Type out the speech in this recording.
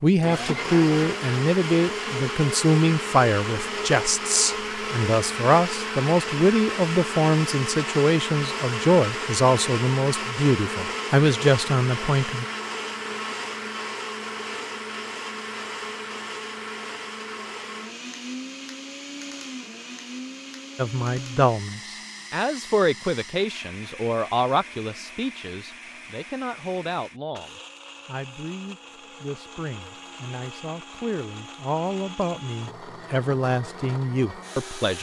We have to cool and mitigate the consuming fire with jests. And thus for us, the most witty of the forms and situations of joy is also the most beautiful. I was just on the point of my dullness. As for equivocations or oraculous speeches, they cannot hold out long. I breathed the spring, and I saw clearly all about me everlasting youth. For pleasure.